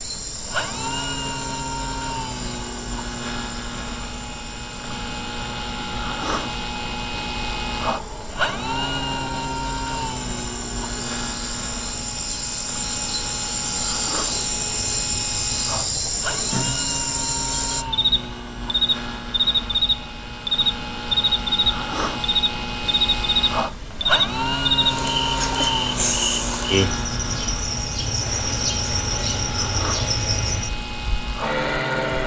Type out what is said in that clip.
(no speech)